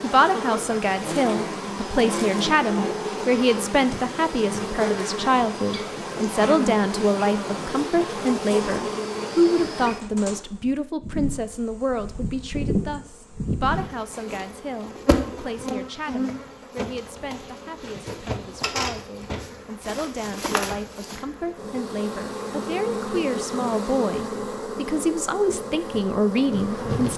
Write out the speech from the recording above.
He bought a house on Gad's Hill, a place near Chatham, where he had spent the happiest part of his childhood, and settled down to a life of comfort and labor. Who would have thought that the most beautiful princess in the world would be treated thus? He bought a house on Gad's Hill, a place near Chatham, where he had spent the happiest part of his childhood, and settled down to a life of comfort and labor. A very queer small boy, because he was always thinking or reading,